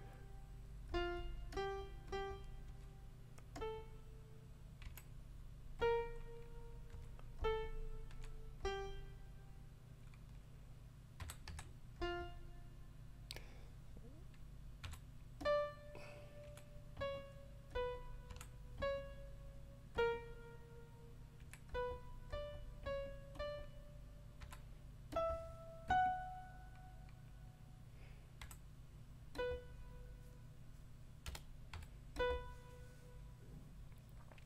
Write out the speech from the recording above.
(no speech)